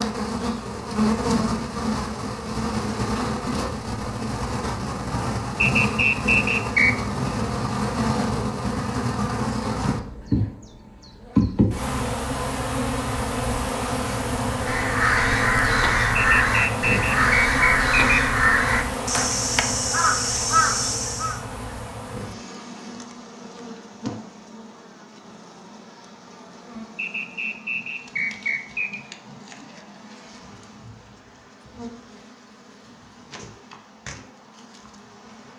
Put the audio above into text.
(no speech)